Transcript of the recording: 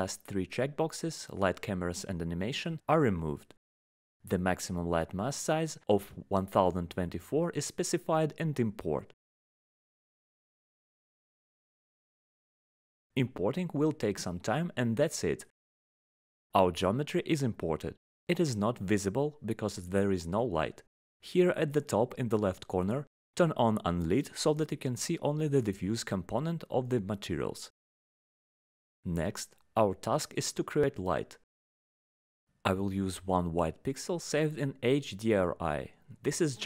last 3 checkboxes, light cameras and animation, are removed. The maximum light mask size of 1024 is specified and import. Importing will take some time, and that's it. Our geometry is imported. It is not visible because there is no light. Here at the top in the left corner, turn on Unlit so that you can see only the diffuse component of the materials. Next, our task is to create light. I will use one white pixel saved in HDRI. This is